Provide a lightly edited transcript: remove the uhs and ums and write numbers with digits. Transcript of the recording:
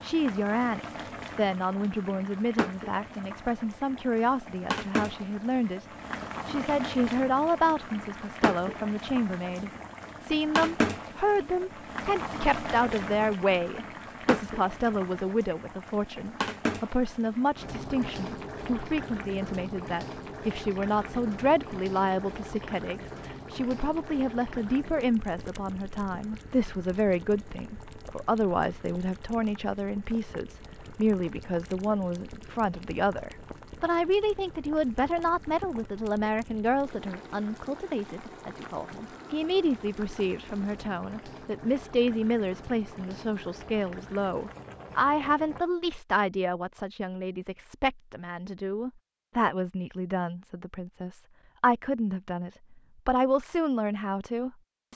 She's your aunt." Then, on Winterbourne's admitting the fact and expressing some curiosity as to how she had learned it, she said she had heard all about Mrs. Costello from the chambermaid. "Seen them, heard them, and kept out of their way." Mrs. Costello was a widow with a fortune, a person of much distinction, who frequently intimated that, if she were not so dreadfully liable to sick headaches, she would probably have left a deeper impress upon her time. This was a very good thing, for otherwise they would have torn each other in pieces, merely because the one was in front of the other. "But I really think that you had better not meddle with little American girls that are uncultivated, as you call them." He immediately perceived from her tone that Miss Daisy Miller's place in the social scale was low. "I haven't the least idea what such young ladies expect a man to do." "That was neatly done," said the Princess. "I couldn't have done it, but I will soon learn how to."